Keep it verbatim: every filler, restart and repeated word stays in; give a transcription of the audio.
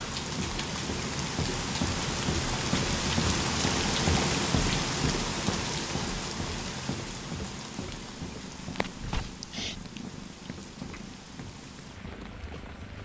(no speech)